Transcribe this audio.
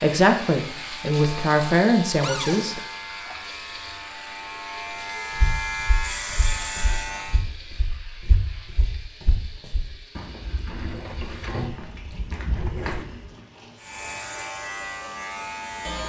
Exactly. And with car fare and sandwiches.